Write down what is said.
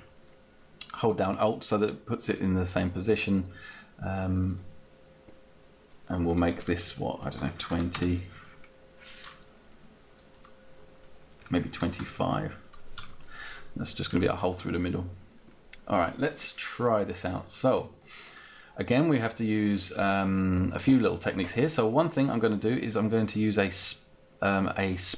hold down Alt so that it puts it in the same position, and we'll make this, what, I don't know, 20, maybe 25. That's just going to be a hole through the middle. All right, let's try this out. So again, we have to use a few little techniques here. So one thing I'm going to do is I'm going to use a